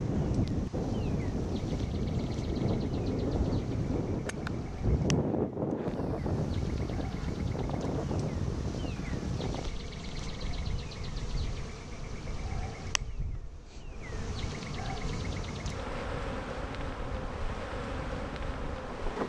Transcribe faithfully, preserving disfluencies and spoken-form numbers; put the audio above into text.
(no speech)